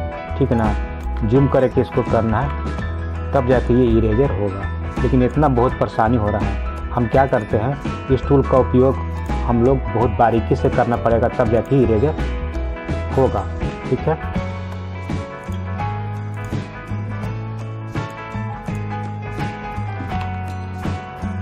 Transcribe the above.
ठीक है ना, जूम करके इसको करना है, तब जाके ये इरेजर होगा। लेकिन इतना बहुत परेशानी हो रहा है। हम क्या करते हैं, इस टूल का उपयोग हम लोग बहुत बारीकी से करना पड़ेगा, तब जाके इरेजर होगा। ठीक है,